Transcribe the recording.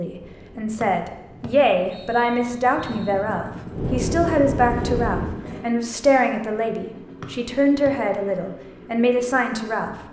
and said, Yea, but I misdoubt me thereof. He still had his back to Ralph, and was staring at the lady. She turned her head a little, and made a sign to Ralph.